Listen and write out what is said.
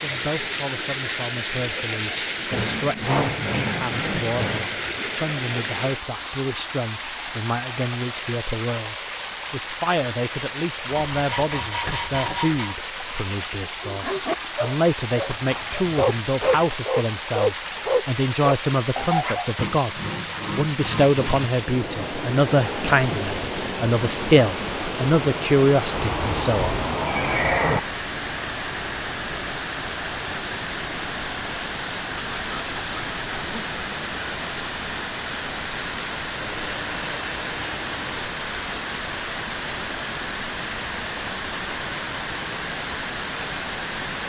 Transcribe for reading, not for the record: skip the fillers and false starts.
Both saw the friendly farmer Hercules that stretched his hands towards him, trembling with the hope that through his strength they might again reach the upper world. With fire they could at least warm their bodies and cook their food, Prometheus thought, and later they could make tools and build houses for themselves, and enjoy some of the comforts of the gods. One bestowed upon her beauty, another kindness, another skill, another curiosity, and so on.